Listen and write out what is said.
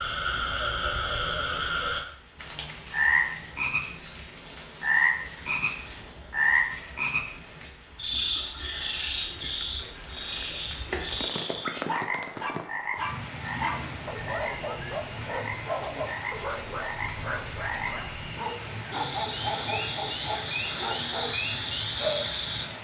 (no speech)